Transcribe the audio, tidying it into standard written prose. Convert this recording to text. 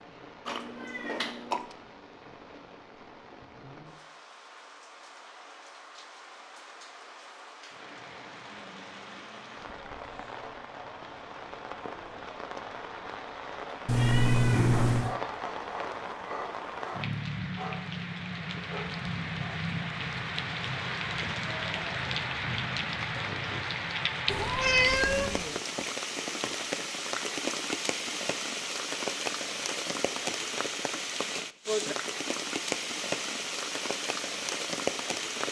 Outra.